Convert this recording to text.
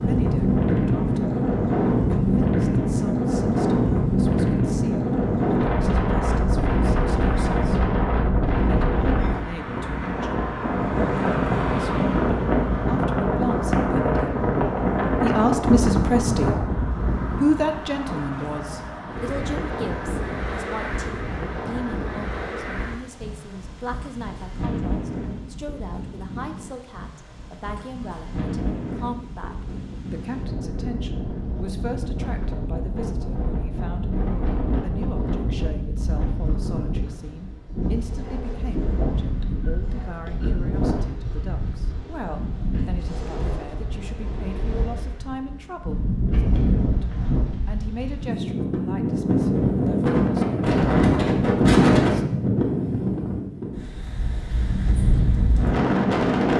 Bennydeck looked after her, convinced that some sinister purpose was concealed, and it was as best as false excuses. And wholly unable to imagine after a glance at Bennydeck, he asked Mrs. Presty who that gentleman was. Little Joe Gibbs, his white teeth gleaming elbows and his face was black as night like contrast, strode out with a high silk hat, a baggy umbrella, and a carpet bag. The captain's attention was first attracted by the visitor whom he found in the room. A new object showing itself on the solitary scene instantly became an object of all-devouring curiosity to the ducks. Well, then it is but fair that you should be paid for your loss of time and trouble, said the Count, and he made a gesture of polite dismissal, though he was no